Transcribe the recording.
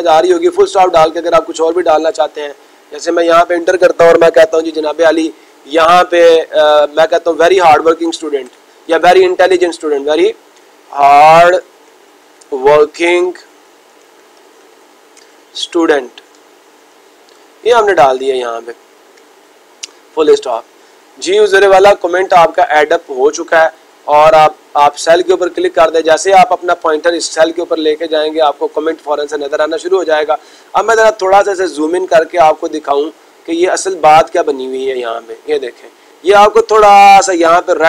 आ रही होगी, full stop डाल के अगर आप कुछ और भी डालना चाहते हैं, जैसे मैं यहाँ पे इंटर करता हूँ और मैं कहता हूँ जी जनाब अली यहाँ पे मैं कहता हूँ वेरी हार्ड वर्किंग स्टूडेंट या very intelligent student, very hard working student, ये हमने डाल दिया यहाँ पे फुल स्टॉप। जी यूजर वाला कमेंट आपका एडअप हो चुका है और आप सेल के ऊपर क्लिक कर दें। जैसे आप अपना पॉइंटर इस सेल के ऊपर लेके जाएंगे आपको कमेंट फौरन से नज़र आना शुरू हो जाएगा। अब मैं ज़रा थोड़ा सा इसे जूम इन करके आपको दिखाऊं कि ये असल बात क्या बनी हुई है। यहाँ पे ये देखें, ये आपको थोड़ा सा यहाँ पे